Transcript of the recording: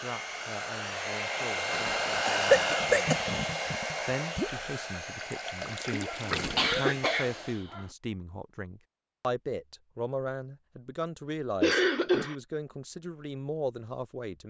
throughout her own warm shawl against the overwhelming cold. Then she hastened to the kitchen and soon returned, carrying a tray of food and a steaming hot drink. By bit, Romoran had begun to realize that he was going considerably more than halfway to